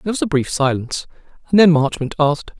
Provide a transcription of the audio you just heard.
There was a brief silence, and then Marchmont asked,